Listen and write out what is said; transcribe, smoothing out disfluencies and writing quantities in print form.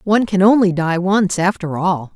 One can only die once after all.